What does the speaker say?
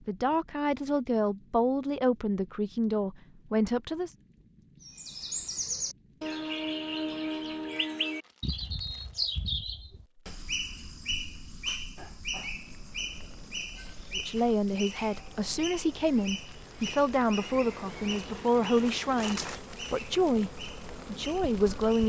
The dark-eyed little girl boldly opened the creaking door, went up to the which lay under his head. As soon as he came in, he fell down before the coffin as before a holy shrine. But joy was glowing